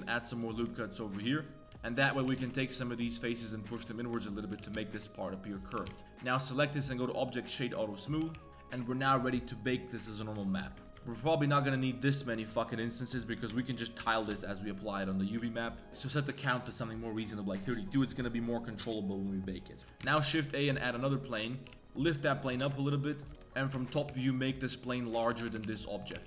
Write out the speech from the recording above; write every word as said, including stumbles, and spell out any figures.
add some more loot cuts over here. And that way we can take some of these faces and push them inwards a little bit to make this part appear curved. Now select this and go to Object Shade Auto Smooth. And we're now ready to bake this as a normal map. We're probably not going to need this many fucking instances because we can just tile this as we apply it on the U V map. So set the count to something more reasonable like thirty-two. It's going to be more controllable when we bake it. Now Shift A and add another plane. Lift that plane up a little bit. And from top view make this plane larger than this object.